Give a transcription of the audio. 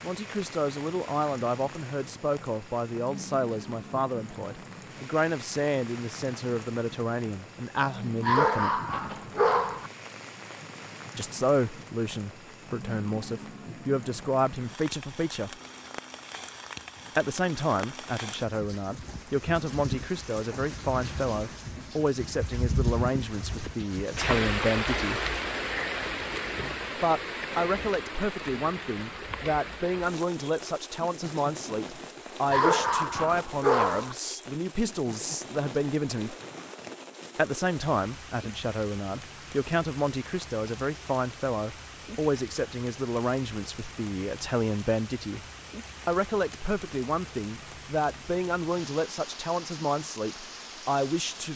Monte Cristo is a little island I've often heard spoke of by the old sailors my father employed. A grain of sand in the centre of the Mediterranean, an atom in the infinite. Just so, Lucian, returned Morcerf. You have described him feature for feature. At the same time, added Chateau Renaud, your Count of Monte Cristo is a very fine fellow, always accepting his little arrangements with the Italian banditti. But I recollect perfectly one thing, that being unwilling to let such talents as mine sleep, I wished to try upon the Arabs the new pistols that had been given to me. At the same time, added Chateau Renaud, your Count of Monte Cristo is a very fine fellow, always accepting his little arrangements with the Italian banditti. I recollect perfectly one thing, that being unwilling to let such talents as mine sleep, I wished to